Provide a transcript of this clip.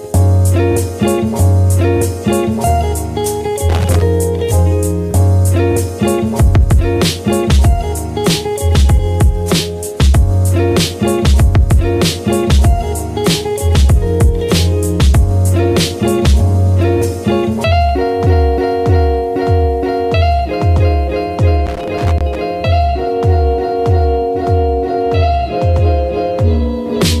(no speech)